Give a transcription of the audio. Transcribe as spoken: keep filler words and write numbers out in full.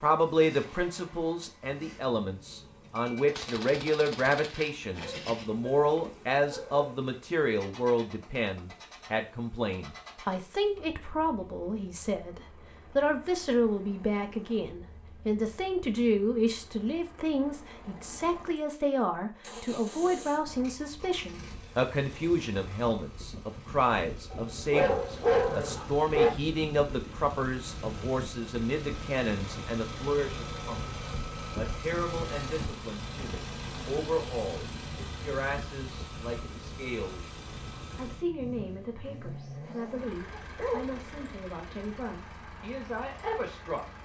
probably the principles and the elements on which the regular gravitations of the moral as of the material world depend, had complained. "I think it probable," he said, "that our visitor will be back again, and the thing to do is to leave things exactly as they are to avoid rousing suspicion." A confusion of helmets, of cries, of sabers, a stormy heaving of the cruppers of horses amid the cannons and a flourish of pumps, a terrible and disciplined tumult overhauled the cuirasses like scales. "I've seen your name in the papers, and I believe I know something about Jenny Bright." "Is I ever struck